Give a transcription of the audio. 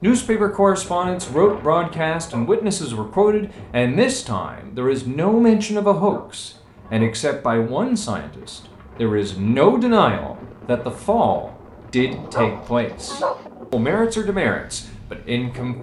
Newspaper correspondents wrote, broadcast, and witnesses were quoted, and this time there is no mention of a hoax, and except by one scientist, there is no denial that the fall did take place. Merits or demerits, but